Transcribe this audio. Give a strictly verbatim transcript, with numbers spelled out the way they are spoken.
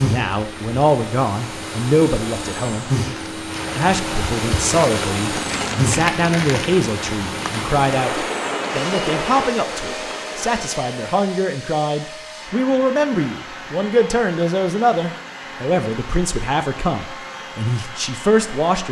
Now, when all were gone, and nobody left at home, Ashcliffe went sorrowfully and sat down under a hazel tree and cried out. Then they came hopping up to it, satisfied their hunger, and cried, "We will remember you. One good turn deserves another." However, the prince would have her come, and he, she first washed her